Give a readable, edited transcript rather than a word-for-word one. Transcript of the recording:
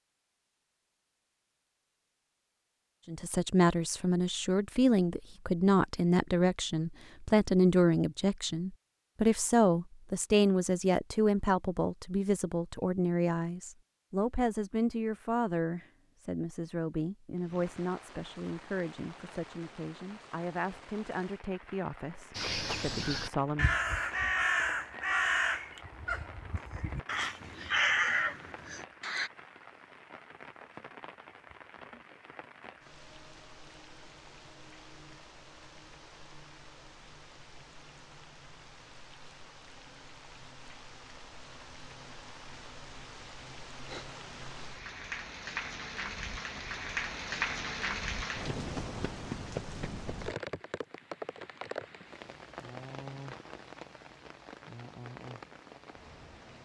to such matters from an assured feeling that he could not, in that direction, plant an enduring objection. But if so, the stain was as yet too impalpable to be visible to ordinary eyes. "Lopez has been to your father," said Mrs. Roby, in a voice not specially encouraging for such an occasion. "I have asked him to undertake the office," said the Duke solemnly.